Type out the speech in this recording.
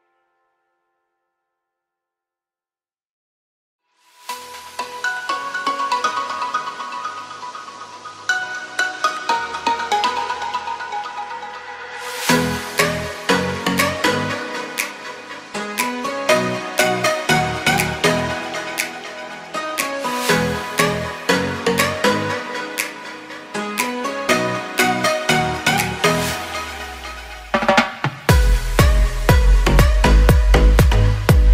(no speech)